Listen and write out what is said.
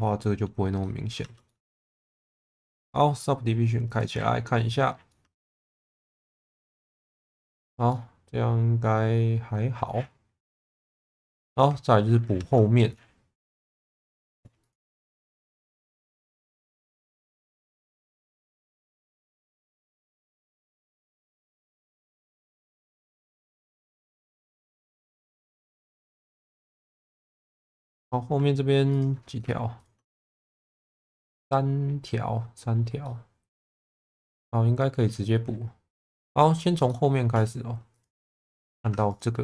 话，这个就不会那么明显。好 ，Subdivision 开起来看一下。好，这样应该还好。好，再来就是补后面。好，后面这边几条？3条。好，应该可以直接补。好，先从后面开始哦。看到这个。